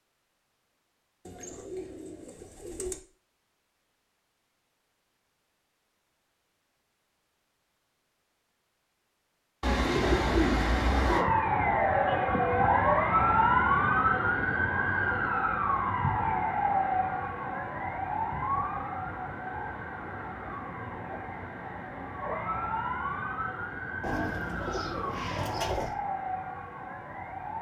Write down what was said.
(no speech)